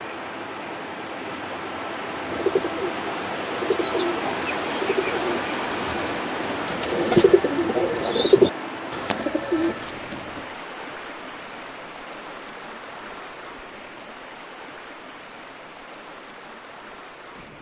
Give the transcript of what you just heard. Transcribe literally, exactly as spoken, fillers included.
(no speech)